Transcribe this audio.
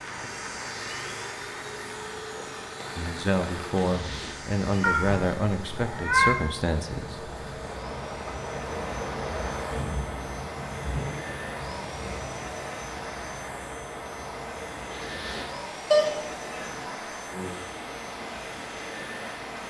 As now before, and under rather unexpected circumstances.